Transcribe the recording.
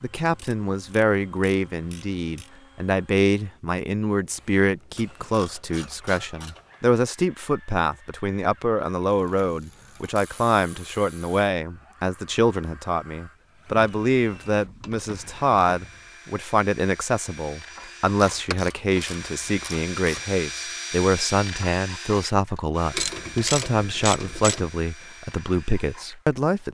The captain was very grave indeed, and I bade my inward spirit keep close to discretion. There was a steep footpath between the upper and the lower road, which I climbed to shorten the way, as the children had taught me, but I believed that Mrs. Todd would find it inaccessible, unless she had occasion to seek me in great haste. They were a sun-tanned, philosophical lot, who sometimes shot reflectively at the blue pickets. Life